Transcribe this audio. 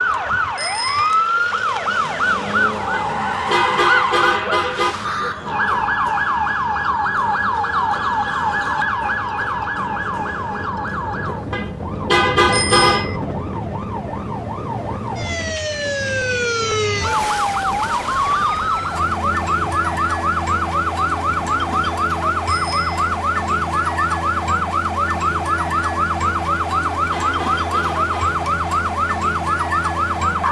(no speech)